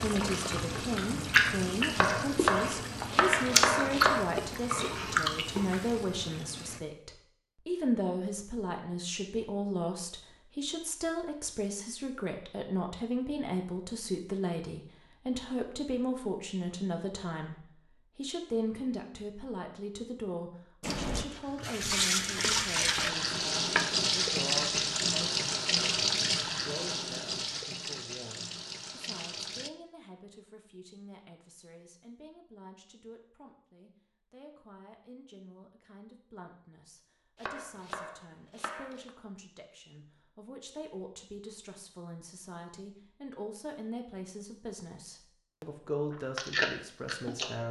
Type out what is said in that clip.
Images to the king, queen, and princess it is necessary to write to their secretary to know their wish in this respect. Even though his politeness should be all lost, he should still express his regret at not having been able to suit the lady, and hope to be more fortunate another time. He should then conduct her politely to the door, which he should hold open until the carriage Besides, being in the habit of refuting their adversaries and being obliged to do it promptly, they acquire in general a kind of bluntness, a decisive tone, a spirit of contradiction, of which they ought to be distrustful in society and also in their places of business. Of gold dust into the expressman's hand.